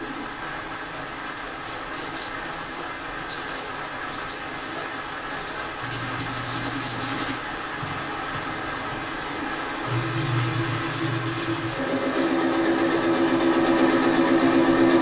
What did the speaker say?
(no speech)